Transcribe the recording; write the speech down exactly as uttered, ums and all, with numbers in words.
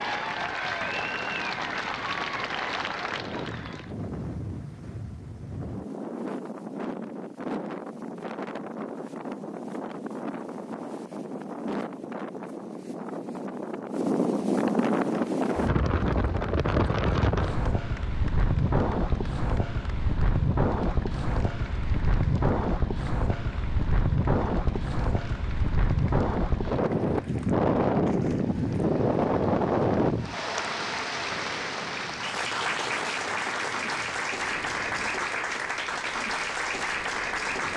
(no speech)